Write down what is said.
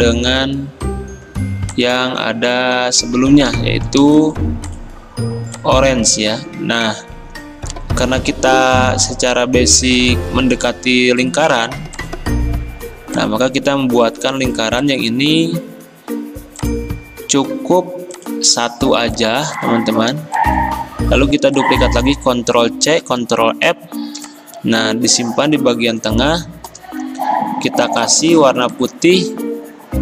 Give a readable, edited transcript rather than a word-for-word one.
dengan yang ada sebelumnya, yaitu orange ya. Nah, karena kita secara basic mendekati lingkaran, nah maka kita membuatkan lingkaran yang ini cukup satu aja teman-teman. Lalu kita duplikat lagi, Ctrl C, Ctrl F. Nah, disimpan di bagian tengah, kita kasih warna putih